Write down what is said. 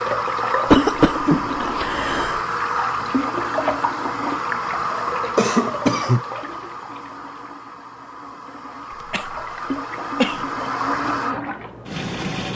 (no speech)